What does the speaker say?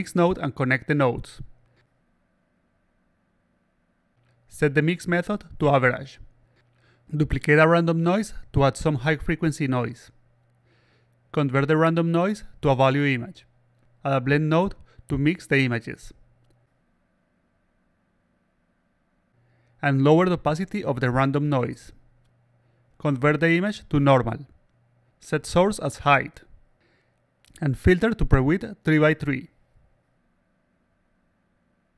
mix node and connect the nodes. Set the mix method to average. Duplicate a random noise to add some high frequency noise. Convert the random noise to a value image. Add a blend node to mix the images. And lower the opacity of the random noise. Convert the image to normal. Set source as height. And filter to pre-width 3x3.